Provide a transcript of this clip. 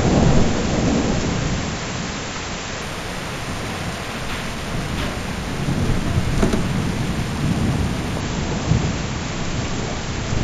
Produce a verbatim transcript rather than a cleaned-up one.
(no speech)